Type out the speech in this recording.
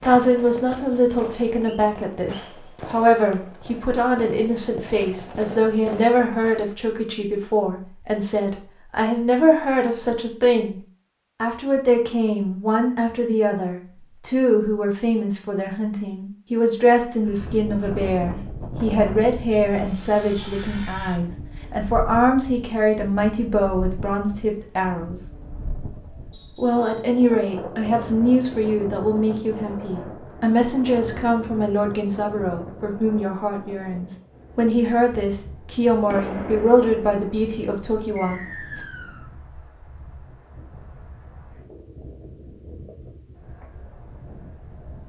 Tarzan was not a little taken aback at this. However, he put on an innocent face, as though he had never heard of Chokichi before, and said, "I have never heard of such a thing." Afterward there came, one after the other, two who were famous for their hunting. He was dressed in the skin of a bear. He had red hair and savage looking eyes, and for arms he carried a mighty bow with bronze tipped arrows. "Well, at any rate, I have some news for you that will make you happy. A messenger has come from my Lord Genzaburo, for whom your heart yearns." When he heard this, Kiyomori, bewildered by the beauty of Tokiwa,